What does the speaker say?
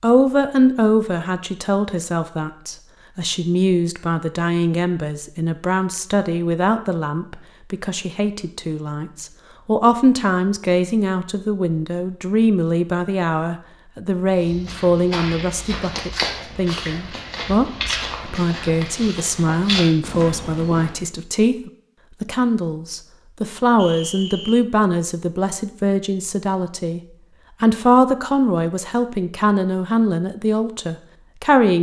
Over and over had she told herself that, as she mused by the dying embers in a brown study without the lamp because she hated two lights, or oftentimes gazing out of the window dreamily by the hour at the rain falling on the rusty bucket, thinking, "What?" replied Gertie with a smile reinforced by the whitest of teeth. "The candles, the flowers and the blue banners of the Blessed Virgin's sodality. And Father Conroy was helping Canon O'Hanlon at the altar, carrying